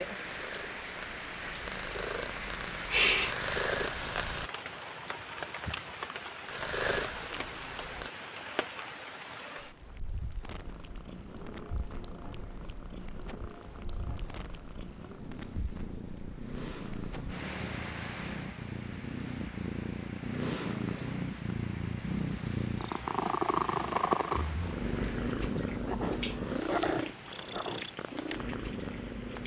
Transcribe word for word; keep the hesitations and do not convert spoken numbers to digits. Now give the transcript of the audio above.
(no speech)